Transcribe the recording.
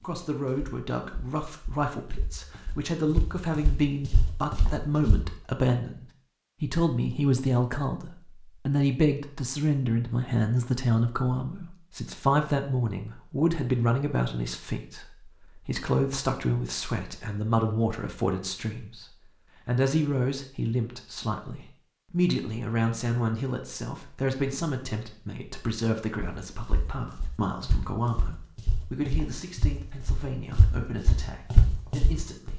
Across the road were dug rough rifle pits, which had the look of having been but that moment abandoned. He told me he was the alcalde, and that he begged to surrender into my hands the town of Coamo. Since 5 that morning, Wood had been running about on his feet. His clothes stuck to him with sweat and the mud and water of forded streams, and as he rose, he limped slightly. Immediately around San Juan Hill itself, there has been some attempt made to preserve the ground as a public park, miles from Coamo. We could hear the 16th Pennsylvania open its attack, and instantly